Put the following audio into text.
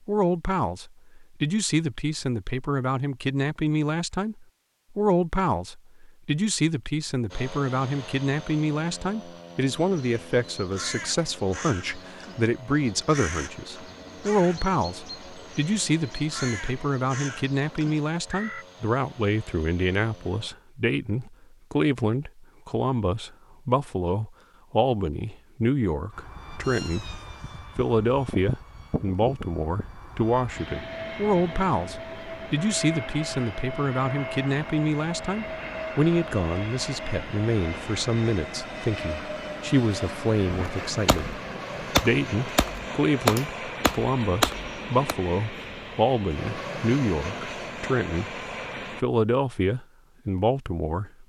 We're old pals. Did you see the piece in the paper about him kidnapping me last time? We're old pals. Did you see the piece in the paper about him kidnapping me last time? It is one of the effects of a successful hunch that it breeds other hunches. We're old pals. Did you see the piece in the paper about him kidnapping me last time? The route lay through Indianapolis, Dayton, Cleveland, Columbus, Buffalo, Albany, New York, Trenton, Philadelphia, and Baltimore to Washington. We're old pals. Did you see the piece in the paper about him kidnapping me last time? When he had gone, Mrs. Pett remained for some minutes thinking. She was aflame with excitement. Dayton, Cleveland, Columbus, Buffalo, Albany, New York, Trenton, Philadelphia, and Baltimore